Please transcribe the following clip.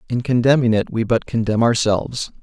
In condemning it, we but condemn ourselves.